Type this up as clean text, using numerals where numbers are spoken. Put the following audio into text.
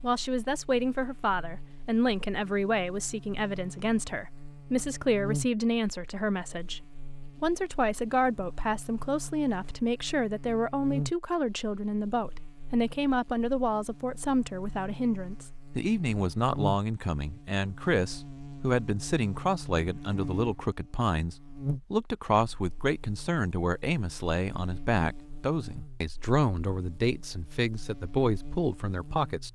While she was thus waiting for her father, and Link in every way was seeking evidence against her, Mrs. Clear received an answer to her message. Once or twice a guard boat passed them closely enough to make sure that there were only 2 colored children in the boat, and they came up under the walls of Fort Sumter without a hindrance. The evening was not long in coming, and Chris, who had been sitting cross-legged under the little crooked pines, looked across with great concern to where Amos lay on his back, dozing. He droned over the dates and figs that the boys pulled from their pockets